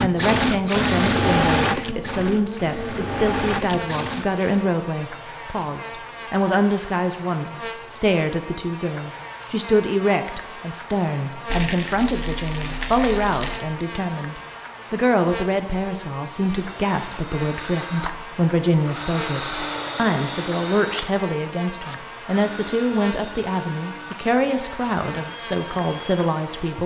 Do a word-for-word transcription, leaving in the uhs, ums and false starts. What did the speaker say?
and the rectangle from its windows, its saloon steps, its filthy sidewalk, gutter and roadway, paused, and with undisguised wonder, stared at the two girls. She stood erect and stern, and confronted Virginia, fully roused and determined. The girl with the red parasol seemed to gasp at the word friend when Virginia spoke it. At times the girl lurched heavily against her, and as the two went up the avenue, a curious crowd of so-called civilized people